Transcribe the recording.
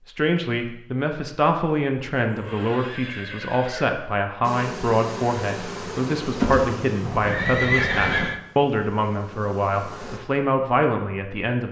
Strangely, the Mephistophelian trend of the lower features was offset by a high, broad forehead, though this was partly hidden by a featherless hat. Mouldered among them for a while, to flame out violently at the end of